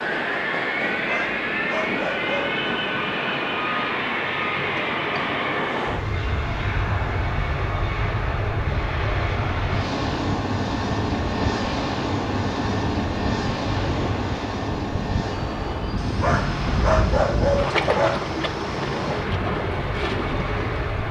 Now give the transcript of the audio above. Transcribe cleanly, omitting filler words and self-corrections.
(no speech)